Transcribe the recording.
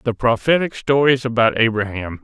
The prophetic stories about Abraham.